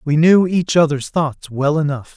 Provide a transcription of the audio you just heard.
We knew each other's thoughts well enough